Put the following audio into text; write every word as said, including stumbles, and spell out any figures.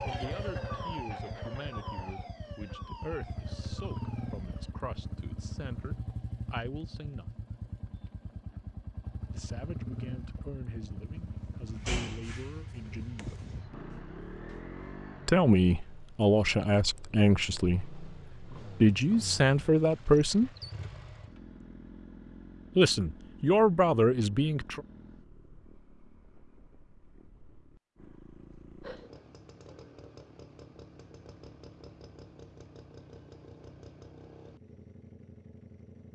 of the other fears of humanity with which the earth is soaked from its crust to its center, I will say none. The savage began to earn his living as a day laborer in Geneva. Tell me, Alyosha asked anxiously, did you send for that person? Listen, your brother is being tr-